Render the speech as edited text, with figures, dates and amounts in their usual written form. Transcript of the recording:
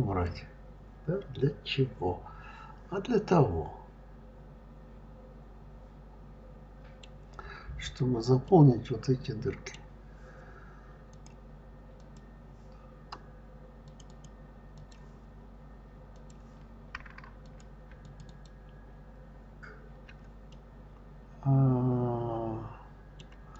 врать. Да? Для чего? А для того, чтобы заполнить вот эти дырки.